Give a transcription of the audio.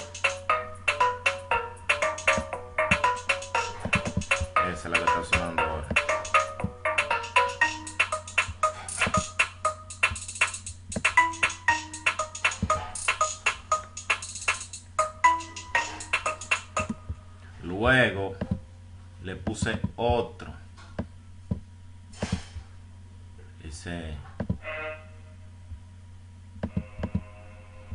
Esa es la que está sonando ahora. Luego le puse otro. Ese